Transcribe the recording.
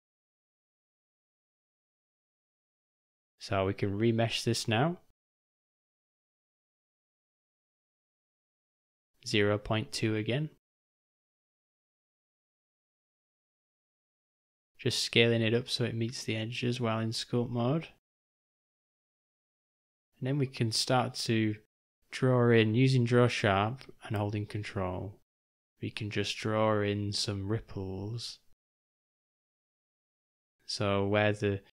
So we can remesh this now. 0.2 again. Just scaling it up so it meets the edges while in sculpt mode. And then we can start to draw in, using draw sharp and holding control. We can just draw in some ripples. So where the